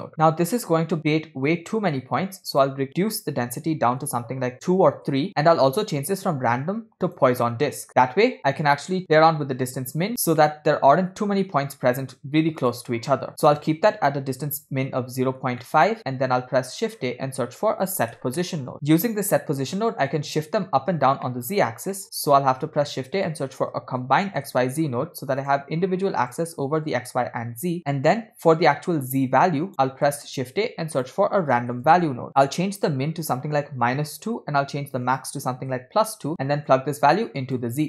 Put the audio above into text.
Now this is going to create way too many points, so I'll reduce the density down to something like 2 or 3, and I'll also change this from random to Poisson disk. That way I can actually play around with the distance min so that there aren't too many points present really close to each other. So I'll keep that at a distance min of 0.5, and then I'll press Shift A and search for a set position node. Using the set position node, I can shift them up and down on the z-axis, so I'll have to press Shift A and search for a combined XYZ node so that I have individual access over the XY and Z. And then for the actual Z value, I'll press Shift A and search for a random value node. I'll change the min to something like -2, and I'll change the max to something like +2, and then plug this value into the Z.